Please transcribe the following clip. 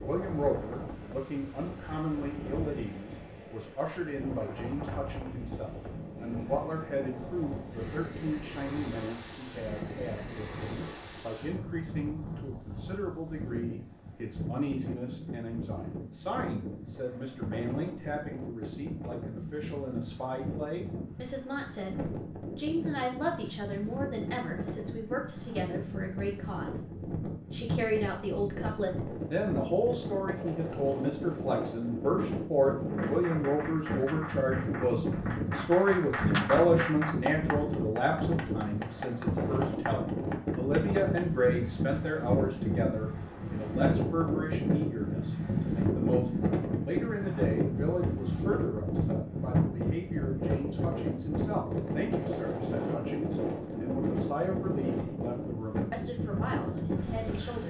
William Roper, looking uncommonly ill at ease, was ushered in by James Hutchings himself, and the butler had improved the 13 shining minutes he had with him by increasing to a considerable degree its uneasiness and anxiety. "Sign," said Mr. Manley, tapping the receipt like an official in a spy play. Mrs. Mott said, "James and I loved each other more than ever since we worked together for a great cause." She carried out the old couplet. Then the whole story he had told Mr. Flexen burst forth from William Roper's overcharged bosom, a story with the embellishments natural to the lapse of time since its first telling. Olivia and Gray spent their hours together in a less feverish eagerness to make the most of it. Later in the day, the village was further upset by the behavior of James Hutchings himself. "Thank you, sir," said Hutchings, and with a sigh of relief he left the room. Rested for miles on his head and shoulders.